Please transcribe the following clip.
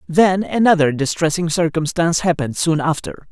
Then another distressing circumstance happened soon after.